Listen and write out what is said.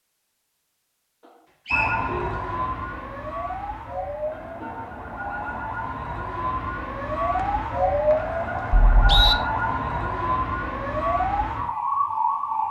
(no speech)